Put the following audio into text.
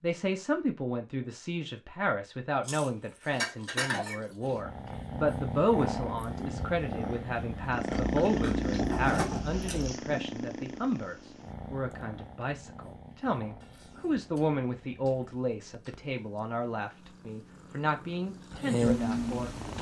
They say some people went through the siege of Paris without knowing that France and Germany were at war, but the bow whistle aunt is credited with having passed the whole winter in Paris under the impression that the Humberts were a kind of bicycle. Tell me, who is the woman with the old lace at the table on our left, for not being tender enough, or